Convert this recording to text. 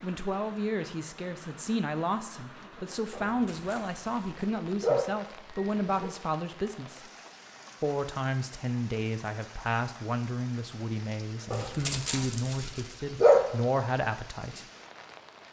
When 12 years he scarce had seen, I lost him, but so found as well I saw he could not lose himself, but went about his father's business. 4 times 10 days I have passed wandering this woody maze, and keen food nor tasted, nor had appetite.